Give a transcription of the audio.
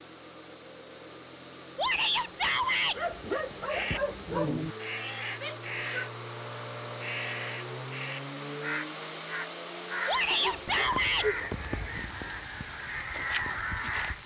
What are you doing? What are you doing?